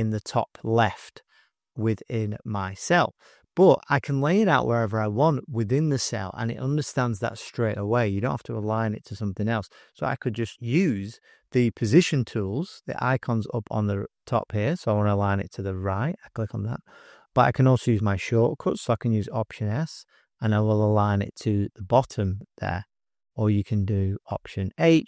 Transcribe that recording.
in the top left within my cell. But I can lay it out wherever I want within the cell, and it understands that straight away. You don't have to align it to something else. So I could just use the position tools, the icons up on the top here. So I want to align it to the right. I click on that. But I can also use my shortcuts. So I can use Option S, and I will align it to the bottom there. Or you can do Option H,